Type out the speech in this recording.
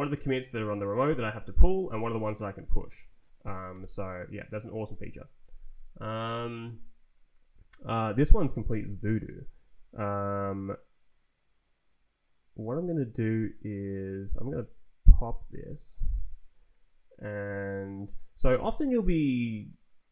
one of the commits that are on the remote that I have to pull, and one of the ones that I can push. So yeah, that's an awesome feature. This one's complete voodoo. What I'm going to do is I'm going to pop this, and so often you'll be